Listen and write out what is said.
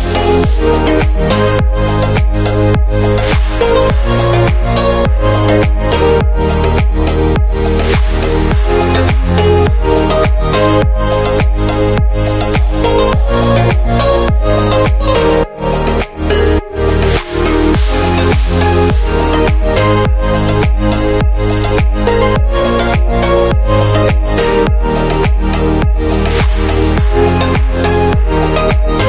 (no speech)